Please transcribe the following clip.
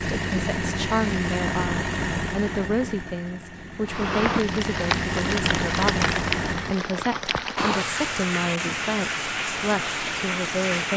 It possessed charming bare arms, and that the rosy things, which were vaguely visible through the lace of her bodice, and Cosette, intersecting Marie's flanks, blushed to her very hair.